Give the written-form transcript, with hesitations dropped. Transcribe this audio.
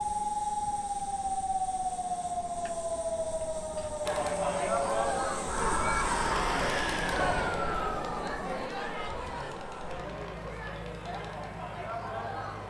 (no speech)